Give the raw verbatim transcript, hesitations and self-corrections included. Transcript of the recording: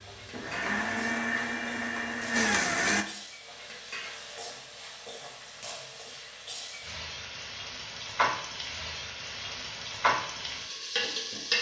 (no speech)